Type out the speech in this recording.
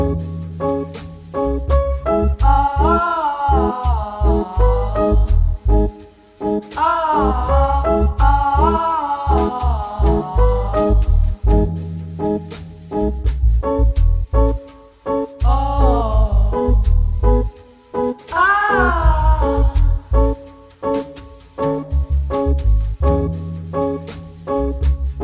(no speech)